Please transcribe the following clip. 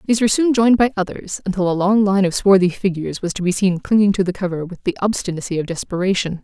These were soon joined by others, until a long line of swarthy figures was to be seen clinging to the cover with the obstinacy of desperation.